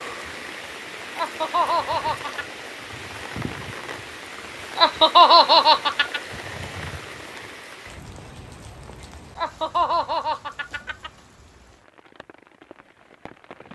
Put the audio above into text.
(no speech)